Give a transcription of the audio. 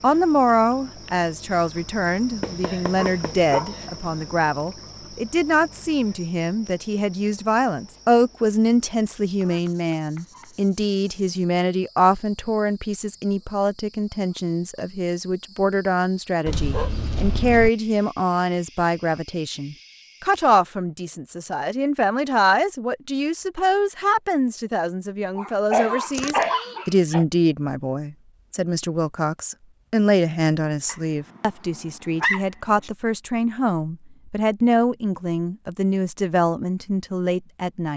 On the morrow, as Charles returned, leaving Leonard dead upon the gravel, it did not seem to him that he had used violence. Oak was an intensely humane man. Indeed, his humanity often tore in pieces any politic intentions of his which bordered on strategy, and carried him on as by gravitation. Cut off from decent society and family ties, what do you suppose happens to thousands of young fellows overseas? It is indeed, my boy, said Mr. Wilcox, and laid a hand on his sleeve. Left Ducie Street, he had caught the first train home, but had no inkling of the newest development until late at night.